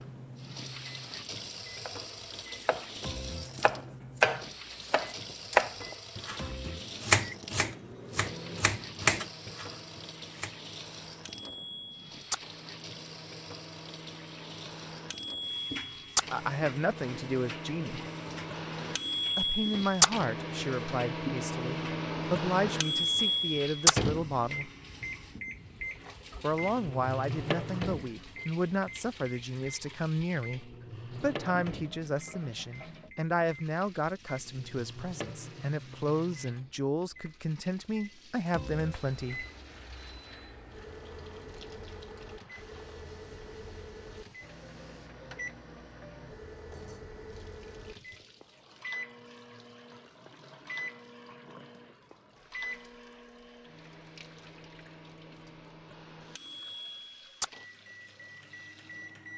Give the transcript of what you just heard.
I have nothing to do with Jeannie." "A pain in my heart," she replied hastily, "obliged me to seek the aid of this little bottle." For a long while I did nothing but weep, and would not suffer the genius to come near me. But time teaches us submission, and I have now got accustomed to his presence, and if clothes and jewels could content me, I have them in plenty.